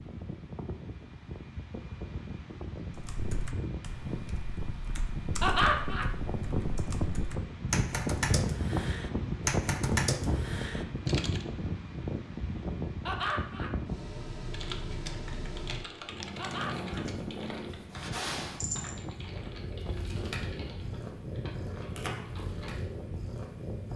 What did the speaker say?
(no speech)